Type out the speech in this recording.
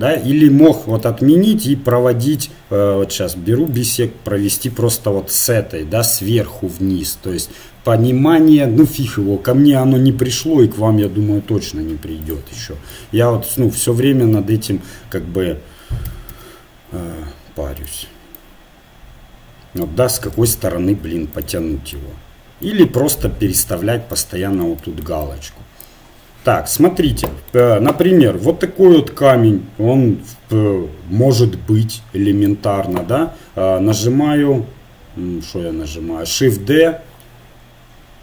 Да? Или мог вот отменить и проводить, вот сейчас беру бисек, провести просто вот с этой, да, сверху вниз. То есть понимание, ну фиг его, ко мне оно не пришло, и к вам, я думаю, точно не придет еще. Я вот, ну, все время над этим как бы парюсь. Вот, да, с какой стороны, блин, потянуть его. Или просто переставлять постоянно вот тут галочку. Так, смотрите, например, вот такой вот камень, он может быть элементарно, да, нажимаю, что я нажимаю, Shift-D,